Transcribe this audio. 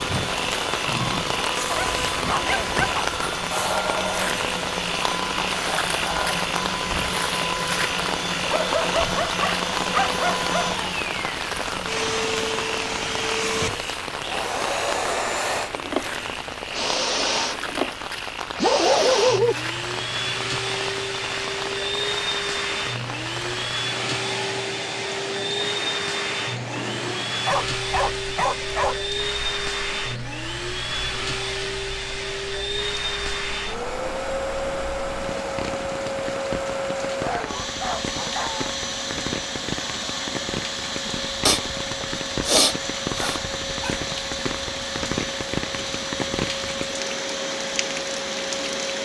(no speech)